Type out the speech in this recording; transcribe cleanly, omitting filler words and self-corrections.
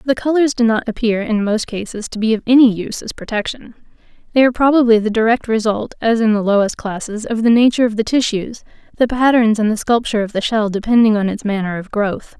The colors do not appear in most cases to be of any use as protection. They are probably the direct result, as in the lowest classes, of the nature of the tissues, the patterns and the sculpture of the shell depending on its manner of growth.